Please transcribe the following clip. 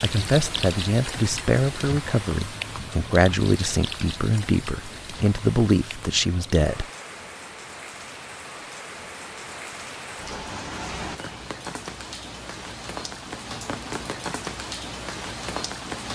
I confess that I began to despair of her recovery and gradually to sink deeper and deeper into the belief that she was dead.